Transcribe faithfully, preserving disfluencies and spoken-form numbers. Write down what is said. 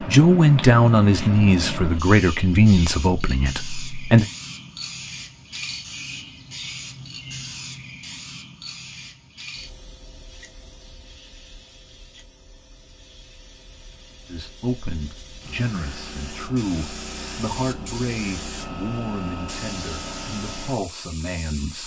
Joe went down on his knees for the greater convenience of opening it, and open, generous and true, the heart brave, warm and tender, and the pulse a man's.